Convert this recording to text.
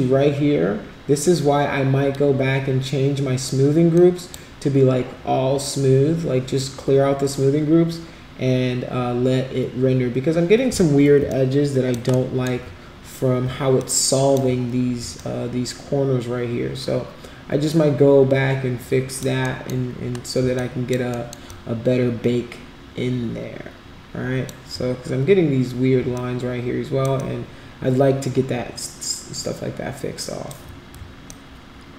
right here. This is why I might go back and change my smoothing groups to be like all smooth, like just clear out the smoothing groups and let it render, because I'm getting some weird edges that I don't like from how it's solving these corners right here. So I just might go back and fix that and so that I can get a better bake in there. All right, so because I'm getting these weird lines right here as well, and I'd like to get that stuff like that fixed off.